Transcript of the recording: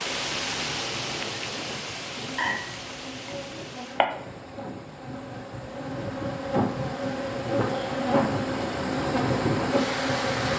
(no speech)